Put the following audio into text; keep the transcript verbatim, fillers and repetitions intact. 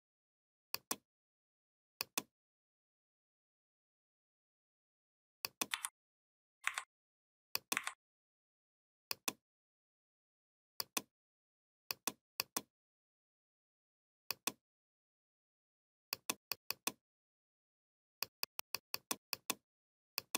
(no speech)